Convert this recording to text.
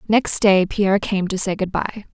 Next day, Pierre came to say goodbye.